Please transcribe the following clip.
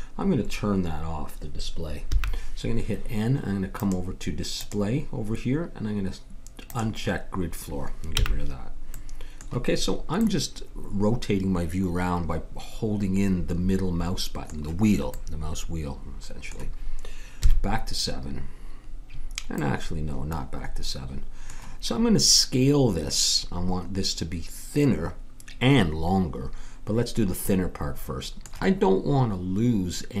I'm going to turn that off, the display. So I'm going to hit N, I'm going to come over to display over here, and I'm going to uncheck grid floor and get rid of that. Okay, so I'm just rotating my view around by holding in the middle mouse button, the mouse wheel, essentially. Back to 7. And actually, no, not back to 7. So I'm going to scale this. I want this to be thinner and longer, but let's do the thinner part first. I don't want to lose